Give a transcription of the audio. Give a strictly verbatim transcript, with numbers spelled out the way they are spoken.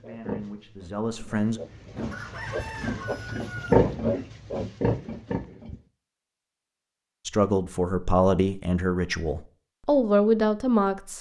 manner in which the zealous friends struggled for her polity and her ritual. Over without a marked